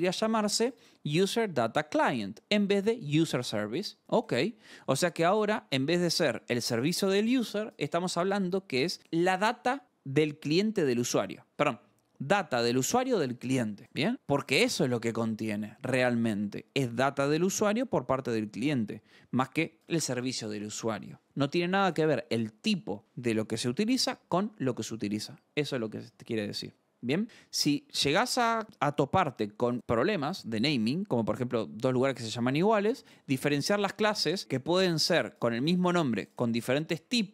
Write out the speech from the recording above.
llamarse User Data Client en vez de User Service. Ok, o sea que ahora en vez de ser el servicio del user, estamos hablando que es la data del cliente del usuario. Perdón, data del usuario del cliente, ¿bien? Porque eso es lo que contiene realmente. Es data del usuario por parte del cliente, más que el servicio del usuario. No tiene nada que ver el tipo de lo que se utiliza con lo que se utiliza. Eso es lo que te quiere decir. Bien, si llegas a toparte con problemas de naming, como por ejemplo dos lugares que se llaman iguales, diferenciar las clases que pueden ser con el mismo nombre, con diferentes tipos